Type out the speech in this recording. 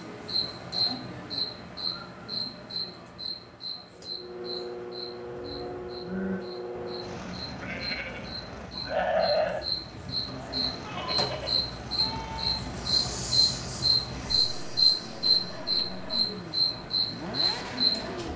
(no speech)